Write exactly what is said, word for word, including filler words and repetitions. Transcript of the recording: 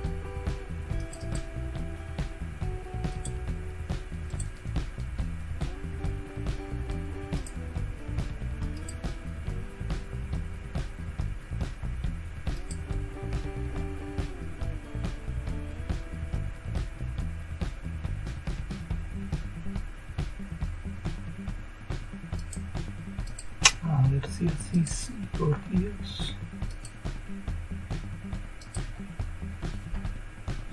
A ver si así sí, por Dios.